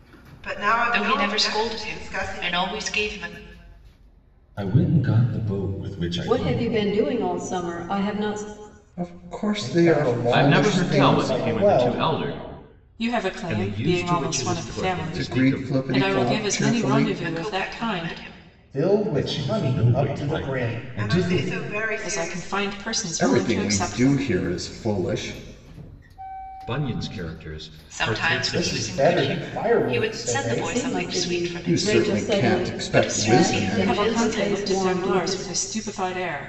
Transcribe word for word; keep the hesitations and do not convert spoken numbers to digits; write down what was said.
But now Though he never scolded him, and always gave him a... I went and got the boat with which I... What have you been doing all summer? I have not... Of course they are. I've never heard tell what became of the two elder. You have a claim, being almost one of the family, and I will give as many rendezvous of that kind, filled with honey up to the brim, and to thee, as I can find persons willing to accept them. Everything you do here is foolish. Bunyan's characters. Sometimes when he was in good humor, he would send the boy something sweet from his. You certainly can't expect wisdom. Have a contact with Mars with a stupefied air.